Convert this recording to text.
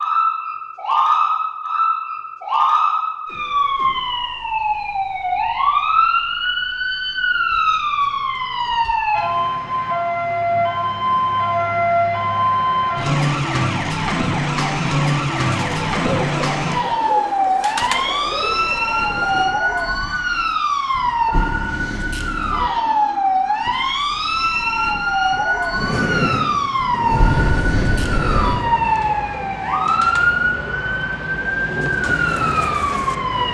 (no speech)